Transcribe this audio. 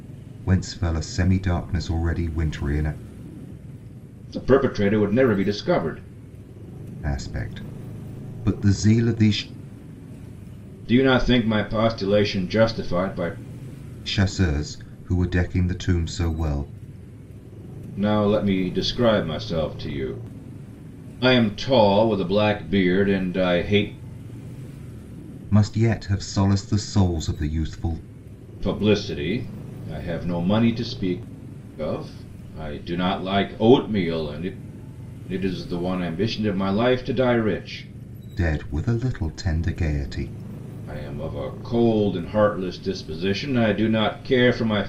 whence fell a semi-darkness already wintry in it. The perpetrator would never be discovered. Aspect. But the zeal of these... Do you not think my postulation justified by... chasseurs who were decking the tomb so well? Now let me describe myself to you. I am tall, with a black beard, and I hate... Must yet have solaced the souls of the youthful... Publicity. I have no money to speak of. I do not like oatmeal, and it is the one ambition of my life to die rich. Dead with a little tender gaiety. I am of a cold and heartless disposition. I do not care for my